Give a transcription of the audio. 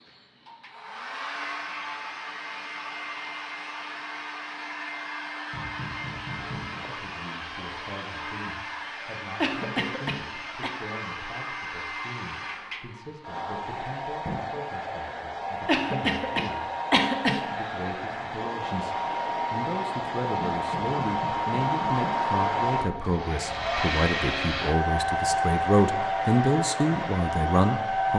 Progress, provided they keep always to the straight road, than those who, while they run,